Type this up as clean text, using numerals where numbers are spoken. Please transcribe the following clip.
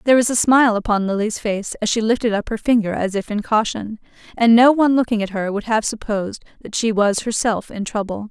There was a smile upon Lily's face as she lifted up her finger as if in caution, and no one looking at her would have supposed that she was herself in trouble.